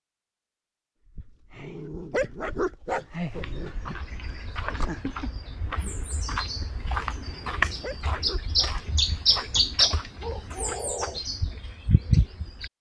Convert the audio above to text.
Hey.